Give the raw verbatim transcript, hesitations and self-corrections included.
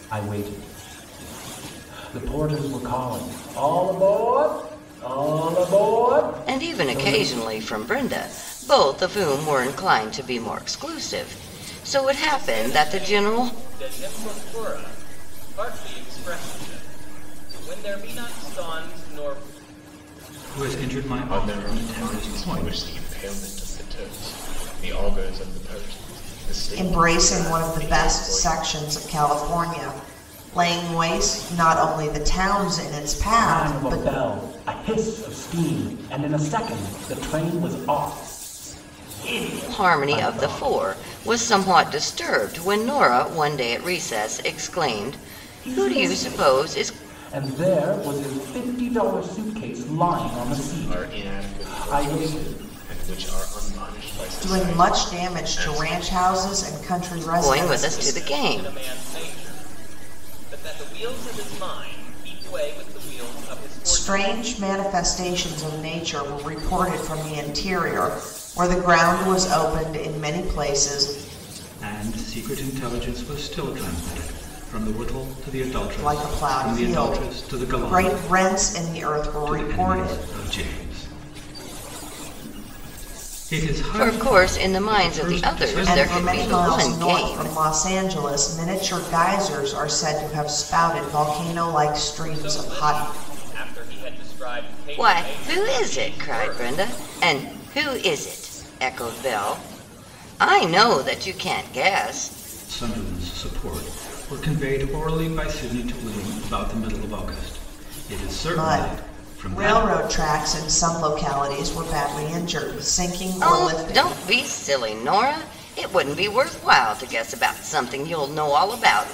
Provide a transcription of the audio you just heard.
I waited. The porters were calling, "All aboard! All aboard!" And even occasionally from Brenda, both of whom were inclined to be more exclusive. So it happened that the general... The Nimbrosura partly expresses it. When there be not stones nor... Who has injured my honor on the terrorist's point? Which the impalement of the Turks, the augurs of the Persians, embracing one of the best sections of California, laying waste not only the towns in its path, but... A bell, a hiss of steam, and in a second the train was off. Harmony of the four was somewhat disturbed when Nora, one day at recess, exclaimed, "Who do you suppose is..." And there was his fifty dollar suitcase lying on the seat. I waited. Which are unpunished by society, doing much damage to ranch houses and country residences. Going with us to the game. But that the wheels of his mind keep way with the wheels of his... Strange manifestations of nature were reported from the interior, where the ground was opened in many places, and secret intelligence was still transmitted, from the Whittle to the Adulteress, like a plowed from the field. Adulteress to the Goliath. Great rents in the earth were reported. Of James. It is for of course, in the minds of the others, and there can be but one game. From Los Angeles, miniature geysers are said to have spouted volcano-like streams of hot... Why, who is it? Cried Brenda. And who is it? Echoed Belle. I know that you can't guess. Sunderland's support were conveyed orally by Sidney to William about the middle of August. It is certain that from railroad tracks in some localities were badly injured, sinking or oh, lifting. Don't be silly, Nora. It wouldn't be worthwhile to guess about something you'll know all about